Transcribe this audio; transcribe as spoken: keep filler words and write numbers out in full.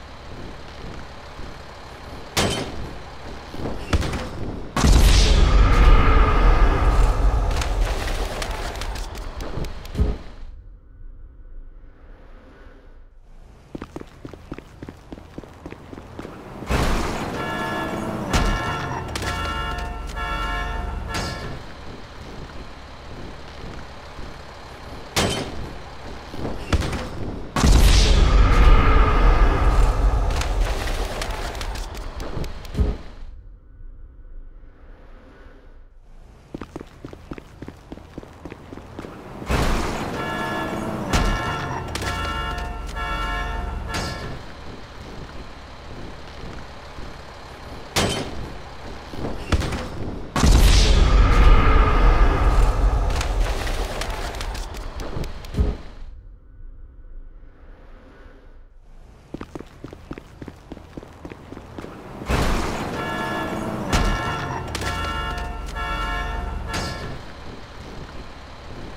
(no speech)